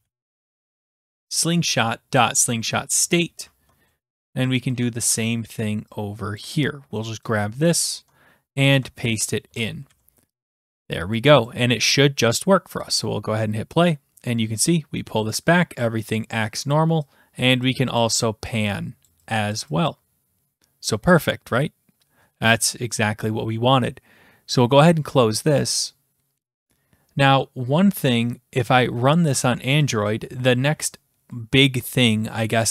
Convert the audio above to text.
slingshot.slingshot_state. And we can do the same thing over here. We'll just grab this and paste it in. There we go. And it should just work for us. So we'll go ahead and hit play. And you can see we pull this back, everything acts normal, and we can also pan as well. So perfect, right? That's exactly what we wanted. So we'll go ahead and close this. Now, one thing, if I run this on Android, the next big thing, I guess,